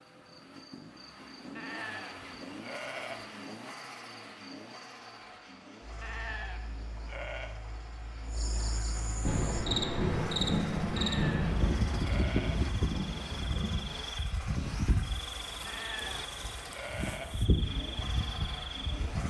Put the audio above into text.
(no speech)